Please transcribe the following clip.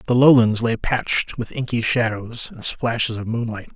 The lowlands lay patched with inky shadows and splashes of moonlight.